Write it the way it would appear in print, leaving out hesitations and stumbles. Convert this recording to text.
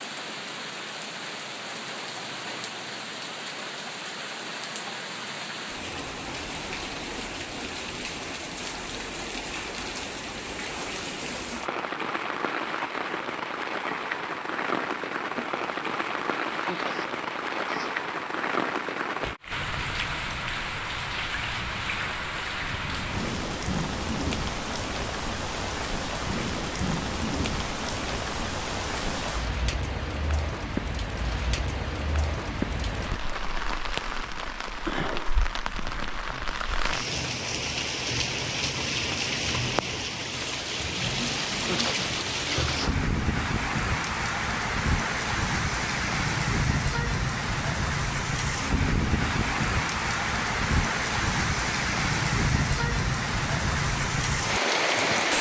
(no speech)